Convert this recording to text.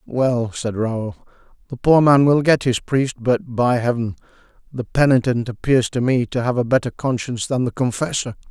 "Well," said Raoul, "the poor man will get his priest, but, by heaven, the penitent appears to me to have a better conscience than the confessor."